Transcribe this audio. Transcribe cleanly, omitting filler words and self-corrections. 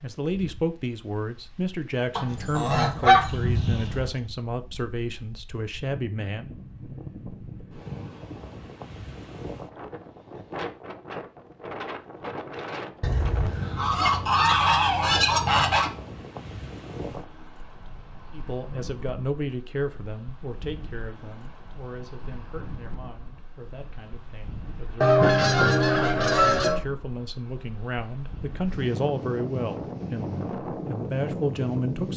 As the lady spoke these words, Mr. Jackson turned from the coach where he had been addressing some observations to a shabby man. People as have got nobody to care for them, or take care of them, or as have been hurt in their mind, or that kind of thing, observed cheerfulness and looking round, the country is all very well, and the bashful gentleman took